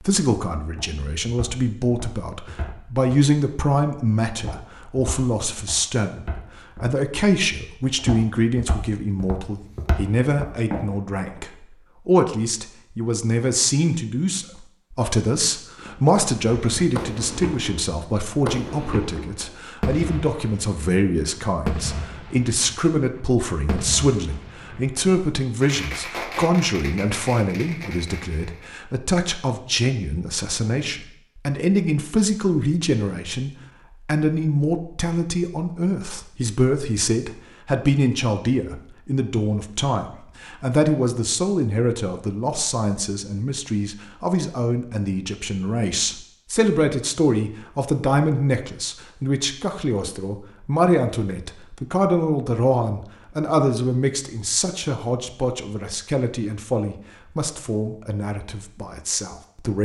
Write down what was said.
physical kind of regeneration was to be brought about by using the prime matter, or philosopher's stone, and the acacia, which two ingredients would give immortal. He never ate nor drank, or at least he was never seen to do so. After this, Master Joe proceeded to distinguish himself by forging opera tickets and even documents of various kinds, indiscriminate pilfering and swindling, interpreting visions, conjuring, and finally, it is declared, a touch of genuine assassination, and ending in physical regeneration and an immortality on earth. His birth, he said, had been in Chaldea in the dawn of time, and that he was the sole inheritor of the lost sciences and mysteries of his own and the Egyptian race. Celebrated story of the diamond necklace, in which Cagliostro, Marie Antoinette, the Cardinal de Rohan, and others were mixed in such a hodgepodge of rascality and folly, must form a narrative by itself.